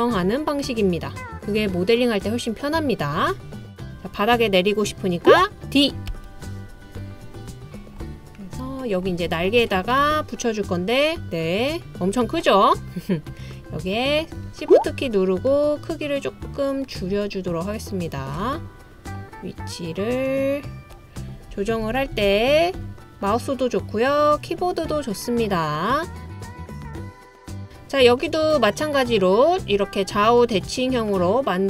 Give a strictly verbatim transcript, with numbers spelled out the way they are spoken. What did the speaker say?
하는 방식입니다. 그게 모델링 할 때 훨씬 편합니다. 자, 바닥에 내리고 싶으니까 D. 그래서 여기 이제 날개에다가 붙여줄 건데, 네, 엄청 크죠? 여기에 시프트 키 누르고 크기를 조금 줄여주도록 하겠습니다. 위치를 조정을 할 때 마우스도 좋고요, 키보드도 좋습니다. 자, 여기도 마찬가지로 이렇게 좌우 대칭형으로 만들